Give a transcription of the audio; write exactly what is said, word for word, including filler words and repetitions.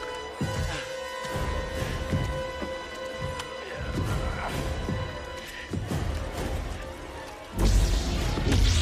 (no speech)